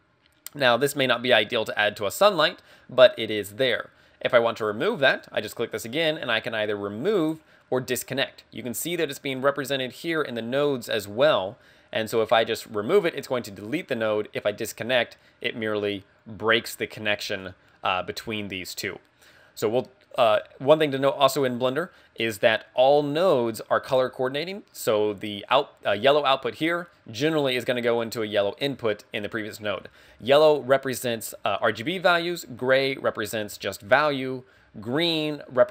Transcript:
Now, this may not be ideal to add to a sunlight, but it is there. If I want to remove that, I just click this again, and I can either remove or disconnect. You can see that it's being represented here in the nodes as well. And so if I just remove it, it's going to delete the node. If I disconnect, it merely breaks the connection between these two. So one thing to note also in Blender is that all nodes are color coordinating. So the yellow output here generally is going to go into a yellow input in the previous node. Yellow represents RGB values, gray represents just value, green represents